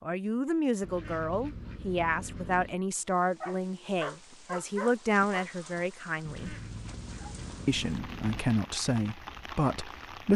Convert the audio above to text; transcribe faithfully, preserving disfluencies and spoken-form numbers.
"Are you the musical girl?" he asked without any startling hey, as he looked down at her very kindly. "I cannot say, but